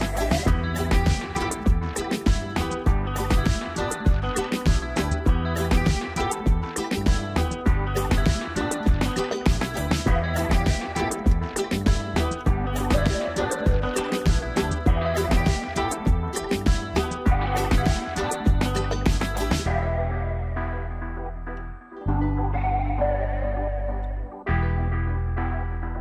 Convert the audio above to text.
(no speech)